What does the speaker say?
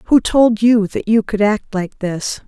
Who told you that you could act like this?